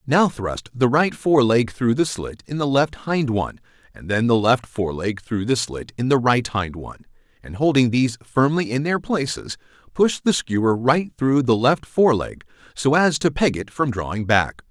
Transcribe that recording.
Now thrust the right foreleg through the slit in the left hind one, and then the left foreleg through the slit in the right hind one. And holding these firmly in their places, push the skewer right through the left foreleg so as to peg it from drawing back.